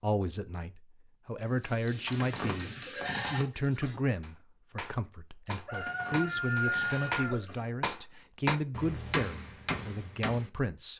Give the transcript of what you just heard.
Always at night, however tired she might be, she would turn to Grim for comfort and hope. Always when the extremity was direst came the good fairy or the gallant prince